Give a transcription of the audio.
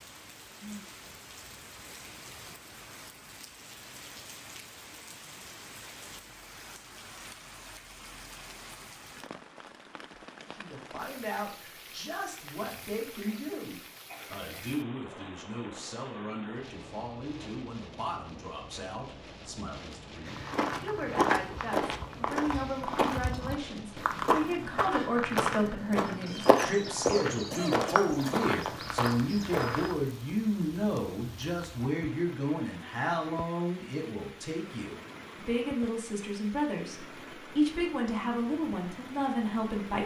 Find out just what they can do. Do if there's no cellar under it to fall into when the bottom drops out, smiled Mr. Green. Gilbert bringing over congratulations. When he had called at Orchard Slope and heard the news. Trip's scheduled through the whole year, so when you get aboard, you know just where you're going and how long it will take you. Big and little sisters and brothers. Each big one to have a little one to love and help and fight